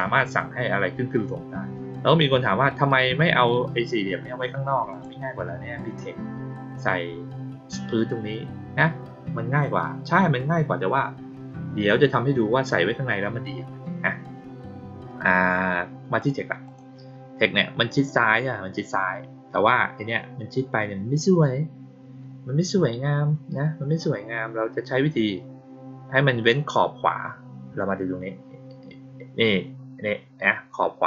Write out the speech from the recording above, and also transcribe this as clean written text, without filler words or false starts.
สามารถสั่งให้อะไรขึ้นลงได้แล้วมีคนถามว่าทำไมไม่เอาไอ้สี่เหลี่ยมนี้ไว้ข้างนอกล่ะไม่ง่ายกว่าแล้วเนี่ยมีเทคใส่พื้นตรงนี้นะมันง่ายกว่าใช่มันง่ายกว่าแต่ว่าเดี๋ยวจะทำให้ดูว่าใส่ไว้ข้างในแล้วมันดีนะมาที่เทคละเทคเนี่ยมันชิดซ้ายมันชิดซ้ายแต่ว่าไอเนี้ยมันชิดไปเนี่ยมันไม่สวยงามนะมันไม่สวยงามเราจะใช้วิธีให้มันเว้นขอบขวาเรามาดูตรงนี้นี่นะขอบขวา